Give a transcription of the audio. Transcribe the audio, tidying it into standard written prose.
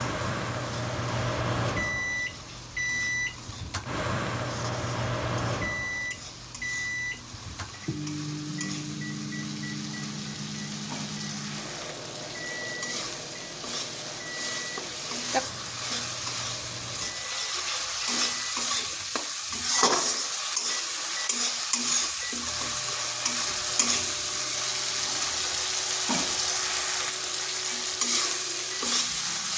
(no speech)